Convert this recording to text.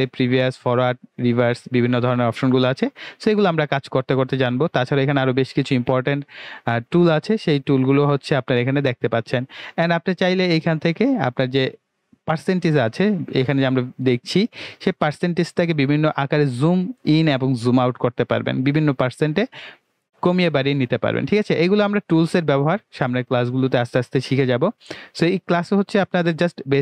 Previous, forward, reverse বিভিন্ন ধরনের অপশনগুলো আছে, সেগুলো আমরা কাজ করতে করতে জানবো। তাছাড়া এখানে আরও বেশ কিছু ইম্পর্টেন্ট টুল আছে, সেই টুলগুলো হচ্ছে আপনারা এখানে দেখতে পাচ্ছেন। অ্যান্ড আপনি চাইলে এইখান থেকে আপনার যে পার্সেন্টেজ আছে এখানে যে আমরা দেখছি, সেই পার্সেন্টেজটাকে বিভিন্ন আকারে জুম ইন এবং জুম আউট করতে পারবেন, বিভিন্ন পার্সেন্টে কমিয়ে বাড়িয়ে নিতে পারবেন। ঠিক আছে, এগুলো আমরা টুলসের ব্যবহার সামনের ক্লাসগুলোতে আস্তে আস্তে শিখে যাব। সো এই ক্লাসে হচ্ছে আপনাদের জাস্ট